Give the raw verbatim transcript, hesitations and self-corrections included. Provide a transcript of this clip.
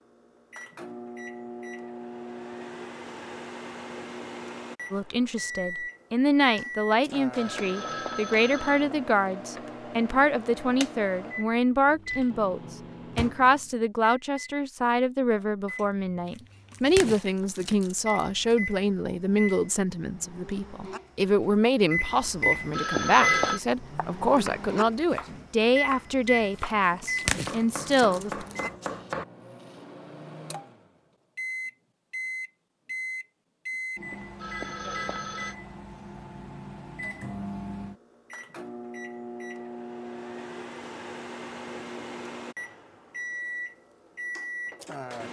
Looked interested. In the night, the light infantry, the greater part of the guards, and part of the twenty-third were embarked in boats and crossed to the Gloucester side of the river before midnight. Many of the things the king saw showed plainly the mingled sentiments of the people. If it were made impossible for me to come back, he said, of course I could not do it. Day after day passed, and still the Uh...